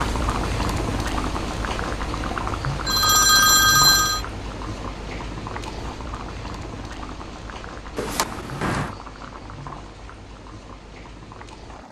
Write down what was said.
(no speech)